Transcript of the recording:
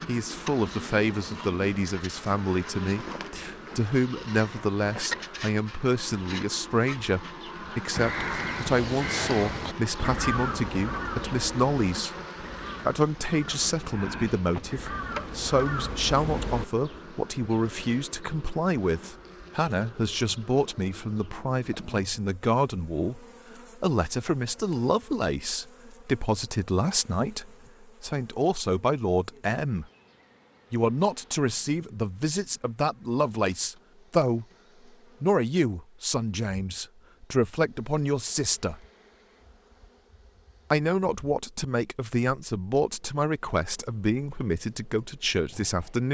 He is full of the favours of the ladies of his family to me, to whom nevertheless I am personally a stranger, except that I once saw Miss Patty Montague at Miss Knolly's. Advantageous settlement be the motive, Solmes shall not offer what he will refuse to comply with. Hannah has just brought me from the private place in the garden wall a letter from Mr. Lovelace, deposited last night, signed also by Lord M. You are not to receive the visits of that Lovelace, though, nor are you, son James, to reflect upon your sister. I know not what to make of the answer brought to my request of being permitted to go to church this afternoon.